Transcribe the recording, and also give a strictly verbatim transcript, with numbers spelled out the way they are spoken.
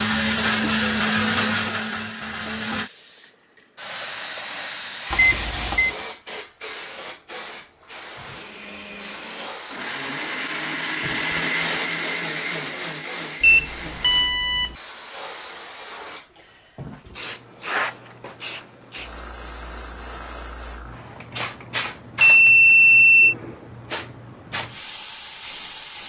(no speech)